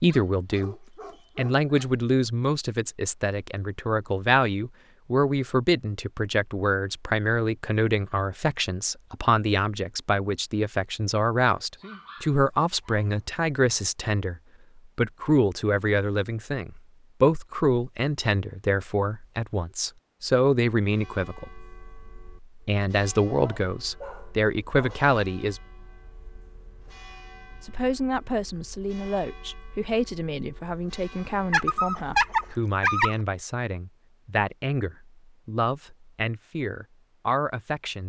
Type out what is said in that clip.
Either will do, and language would lose most of its aesthetic and rhetorical value were we forbidden to project words primarily connoting our affections upon the objects by which the affections are aroused. To her offspring, a tigress is tender, but cruel to every other living thing. Both cruel and tender, therefore, at once. So they remain equivocal. And as the world goes, their equivocality is... Supposing that person was Selina Loach, who hated Amelia for having taken Caranby from her. Whom I began by citing, that anger, love, and fear are affections